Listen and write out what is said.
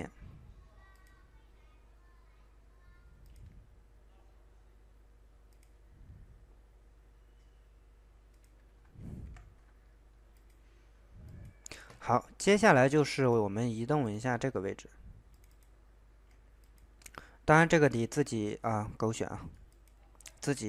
好，接下来就是我们移动一下这个位置。当然，这个你自己勾选啊，自己